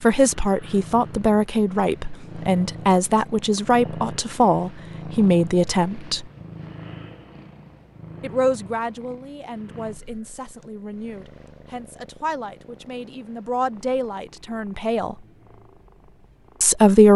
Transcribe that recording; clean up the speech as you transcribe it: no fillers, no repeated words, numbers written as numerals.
For his part, he thought the barricade ripe, and as that which is ripe ought to fall, he made the attempt. It rose gradually and was incessantly renewed, hence a twilight which made even the broad daylight turn pale. Of the